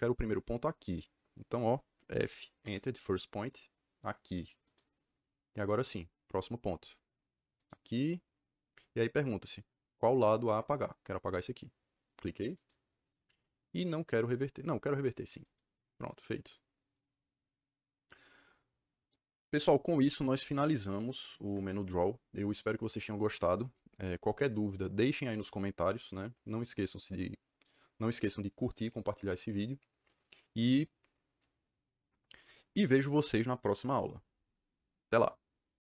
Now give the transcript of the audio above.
quero o primeiro ponto aqui. Então, ó, F, Enter the first point, aqui. E agora sim, próximo ponto. Aqui. E aí pergunta-se, qual lado a apagar? Quero apagar esse aqui. Cliquei. E não quero reverter. Não, quero reverter sim. Pronto, feito. Pessoal, com isso nós finalizamos o menu Draw. Eu espero que vocês tenham gostado. Qualquer dúvida, deixem aí nos comentários, né? Não esqueçam de curtir e compartilhar esse vídeo. E vejo vocês na próxima aula. Até lá!